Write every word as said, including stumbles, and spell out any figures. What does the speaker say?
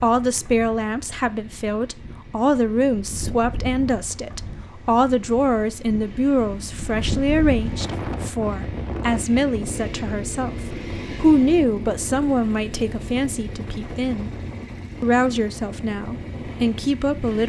All the spare lamps have been filled, all the rooms swept and dusted, all the drawers in the bureaus freshly arranged, for, as Milly said to herself, who knew but someone might take a fancy to peep in? Rouse yourself now, and keep up a little